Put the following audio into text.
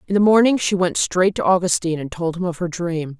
In the morning, she went straight to Augustine and told him of her dream.